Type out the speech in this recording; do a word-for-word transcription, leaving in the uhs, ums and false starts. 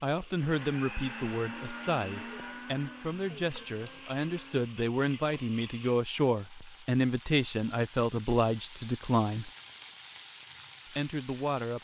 I often heard them repeat the word "assai," and from their gestures I understood they were inviting me to go ashore, an invitation I felt obliged to decline. Entered the water up